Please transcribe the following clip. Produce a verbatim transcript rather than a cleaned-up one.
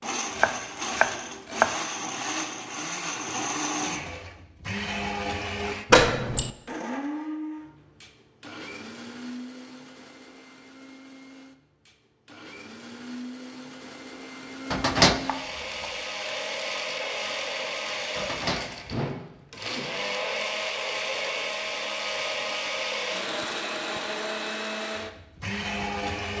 (no speech)